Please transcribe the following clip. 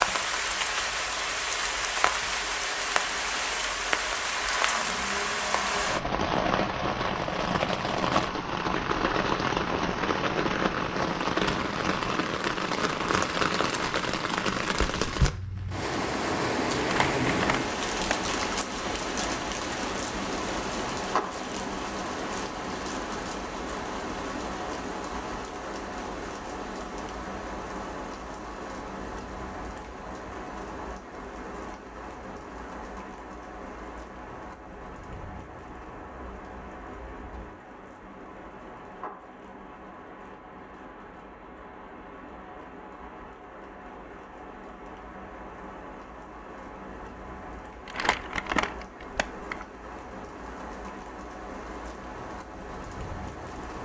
(no speech)